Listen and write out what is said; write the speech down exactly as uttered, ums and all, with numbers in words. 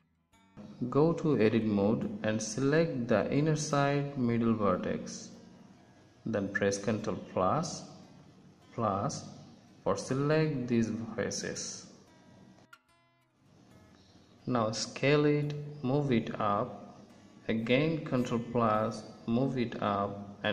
Go to Edit Mode and select the inner side middle vertex. Then press Ctrl plus plus for select these faces. Now scale it, move it up. Again Ctrl plus, move it up